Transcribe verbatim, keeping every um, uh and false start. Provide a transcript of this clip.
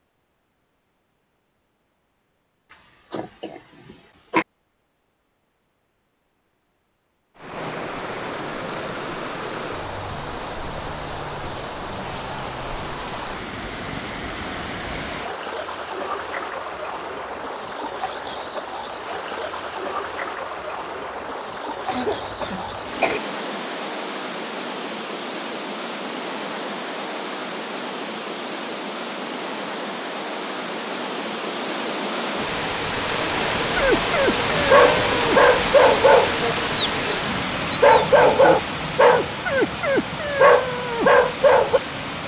(no speech)